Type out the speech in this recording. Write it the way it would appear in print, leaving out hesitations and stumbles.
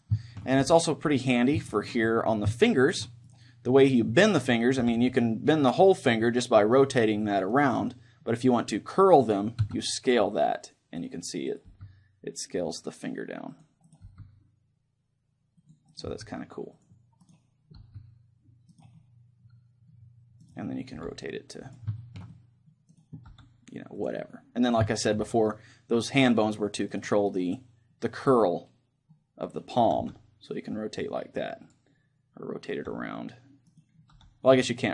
And it's also pretty handy for here on the fingers. The way you bend the fingers, I mean, you can bend the whole finger just by rotating that around, but if you want to curl them, you scale that, and you can see it scales the finger down. So that's kind of cool. And then you can rotate it to, you know, whatever. And then, like I said before, those hand bones were to control the curl of the palm, so you can rotate like that, or rotate it around. Well, I guess you can't